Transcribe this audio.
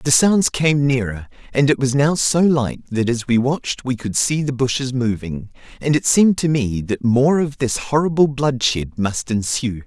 The sounds came nearer, and it was now so light that as we watched we could see the bushes moving, and it seemed to me that more of this horrible bloodshed must ensue.